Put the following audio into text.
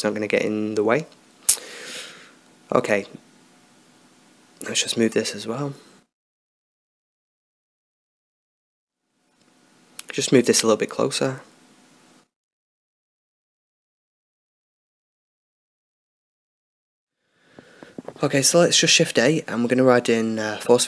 It's not going to get in the way. Okay, let's just move this as well. Just move this a little bit closer. Okay, so let's just shift A and we're going to add in force